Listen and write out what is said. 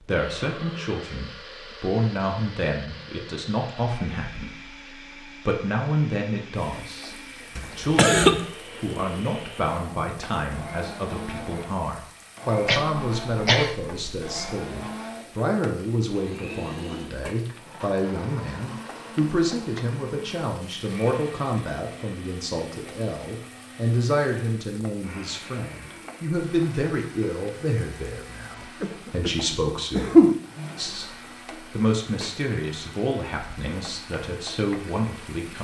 There are certain children born now and then. It does not often happen, but now and then it does. Children who are not bound by time as other people are. While Tom was metamorphosed as Thor, Brierley was waited upon one day by a young man who presented him with a challenge to mortal combat from the insulted El, and desired him to name his friend. "You have been very ill, there now." And she spoke soon. The most mysterious of all the happenings that had so wonderfully come